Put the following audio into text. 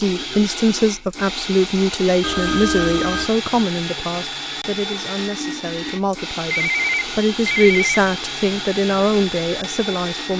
Instances of absolute mutilation and misery are so common in the past that it is unnecessary to multiply them, but it is really sad to think that in our own day a civilized form